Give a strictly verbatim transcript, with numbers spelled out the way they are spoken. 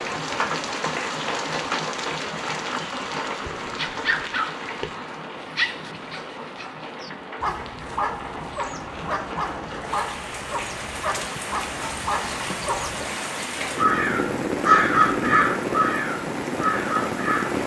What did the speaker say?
(no speech)